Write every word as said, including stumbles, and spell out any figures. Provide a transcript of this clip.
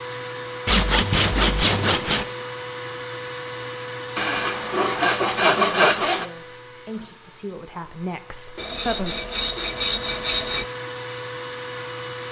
Anxious to see what would happen next. Suddenly,